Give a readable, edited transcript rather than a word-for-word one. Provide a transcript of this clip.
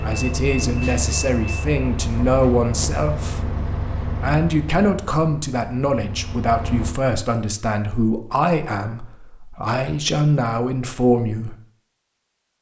as it is a necessary thing to know oneself. And you cannot come to that knowledge without you first understand who I am. I shall now inform you.